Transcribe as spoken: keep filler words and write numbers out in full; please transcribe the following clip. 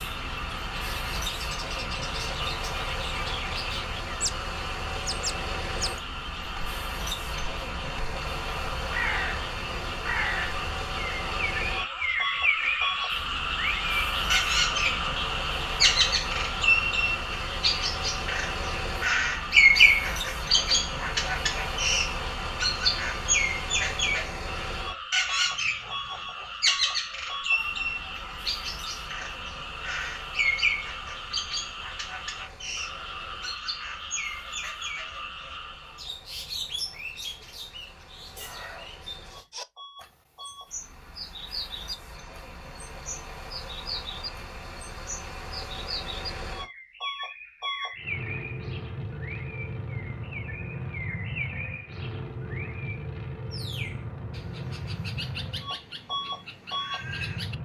(no speech)